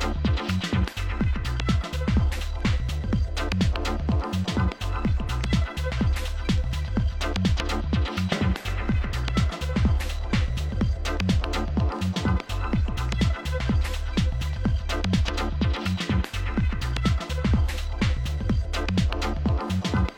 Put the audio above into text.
(no speech)